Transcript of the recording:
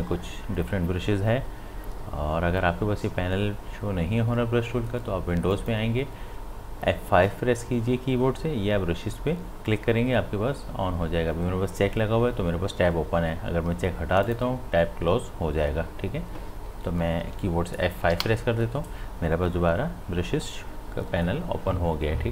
कुछ different brushes है। और अगर आपके पास ये पैनल शो नहीं हो रहा ब्रश टूल का तो आप विंडोज़ पे आएंगे, F5 प्रेस कीजिए कीबोर्ड से या ब्रशेस पे क्लिक करेंगे, आपके पास ऑन हो जाएगा। अभी मेरे पास चेक लगा हुआ है तो मेरे पास टैब ओपन है। अगर मैं चेक हटा देता हूँ टैब क्लोज हो जाएगा, ठीक है। तो मैं कीबोर्ड से F5 प्रेस कर देता हूँ, मेरे पास दोबारा ब्रशेस का पैनल ओपन हो गया है, ठीक।